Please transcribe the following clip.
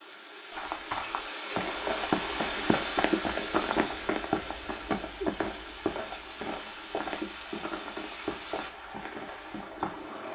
(no speech)